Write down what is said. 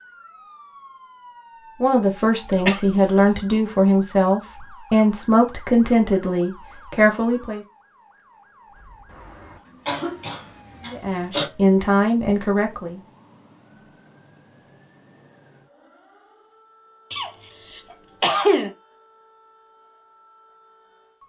One of the first things he had learned to do for himself, and smoked contentedly, carefully placing the ash in time and correctly.